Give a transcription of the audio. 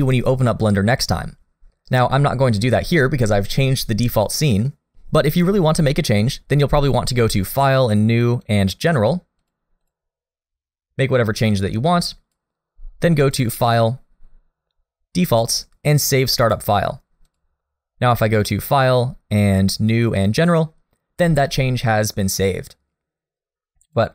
when you open up Blender next time. Now, I'm not going to do that here because I've changed the default scene, but if you really want to make a change, then you'll probably want to go to File and New and General, make whatever change that you want, then go to File, Defaults, and Save Startup File. Now, if I go to File and New and General, then that change has been saved. But